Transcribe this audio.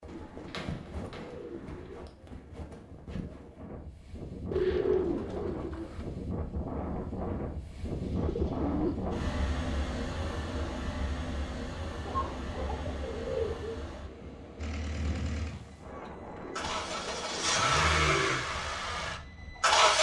(no speech)